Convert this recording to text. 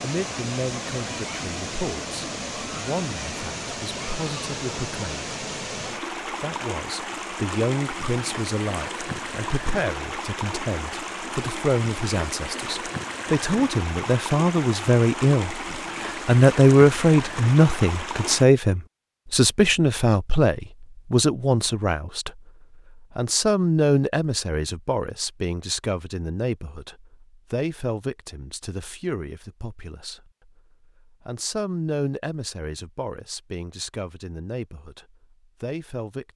Amid the many contradictory reports, one fact was positively proclaimed. That was, the young prince was alive and preparing to contend for the throne of his ancestors. They told him that their father was very ill, and that they were afraid nothing could save him. Suspicion of foul play was at once aroused, and some known emissaries of Boris being discovered in the neighbourhood, they fell victims to the fury of the populace. They fell